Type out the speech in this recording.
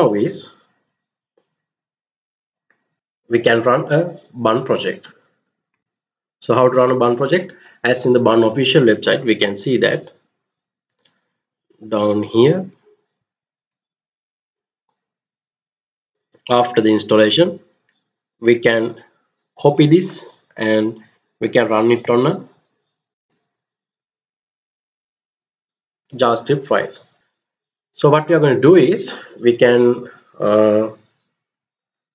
now is we can run a Bun project. So how to run a Bun project? As in the Bun official website, we can see that down here, after the installation, we can copy this and we can run it on a JavaScript file. So what we are going to do is we can